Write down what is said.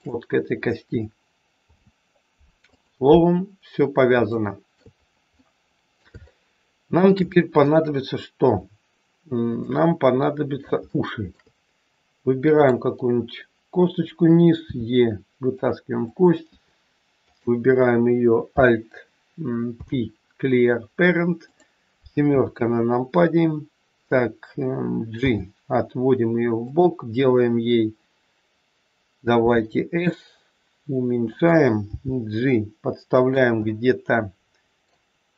вот к этой кости. Словом, все повязано. Нам теперь понадобится что? Нам понадобятся уши. Выбираем какую-нибудь косточку низ, Е, вытаскиваем кость, выбираем ее Alt-P, Clear Parent, 7 на нампаде, так, G, отводим ее в бок, делаем ей, давайте S, уменьшаем, G, подставляем где-то